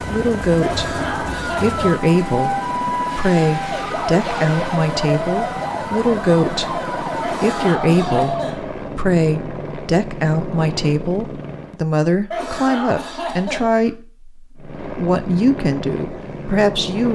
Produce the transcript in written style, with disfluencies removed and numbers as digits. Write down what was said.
Little goat, if you're able, pray, deck out my table. Little goat, if you're able, pray, deck out my table. The mother, climb up and try what you can do. Perhaps you